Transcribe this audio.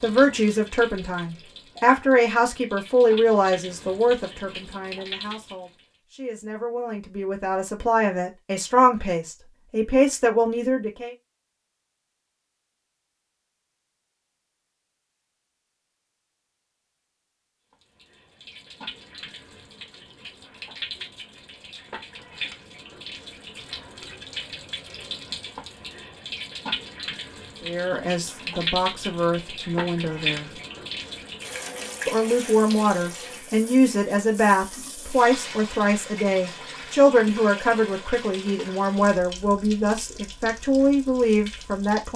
The virtues of turpentine. After a housekeeper fully realizes the worth of turpentine in the household, she is never willing to be without a supply of it. A strong paste. A paste that will neither decay as the box of earth in the window there, or lukewarm water, and use it as a bath twice or thrice a day. Children who are covered with prickly heat in warm weather will be thus effectually relieved from that